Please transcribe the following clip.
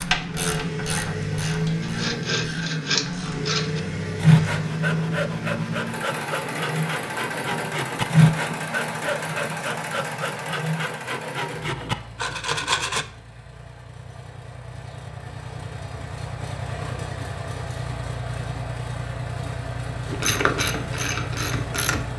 (no speech)